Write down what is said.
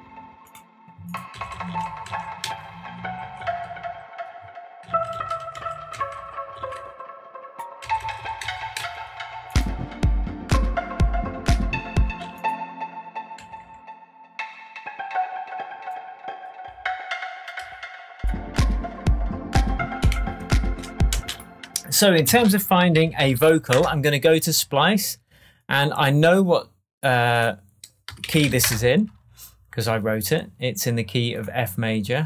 So in terms of finding a vocal, I'm going to go to Splice, and I know what key this is in because I wrote it. It's in the key of F major.